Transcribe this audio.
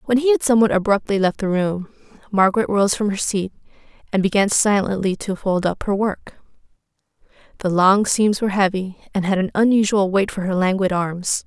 When he had somewhat abruptly left the room, Margaret rose from her seat and began silently to fold up her work. The long seams were heavy and had an unusual weight for her languid arms.